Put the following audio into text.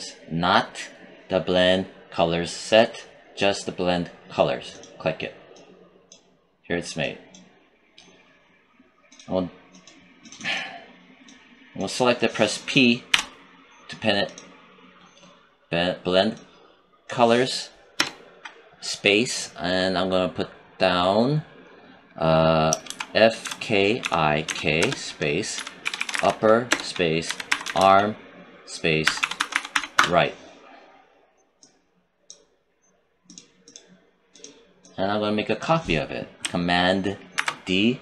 not the blend colors set, just the blend colors. Click it. Here it's made. We'll select it, press P to pin it. Blend colors, space, and I'm going to put down FKIK space, upper space, arm space, right. And I'm going to make a copy of it. Command D